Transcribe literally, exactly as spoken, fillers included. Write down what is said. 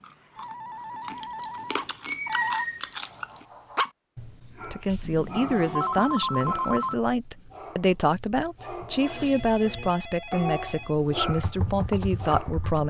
to conceal either his astonishment or his delight. What they talked about? Chiefly about his prospects in Mexico, which Mister Pontellier thought were promising.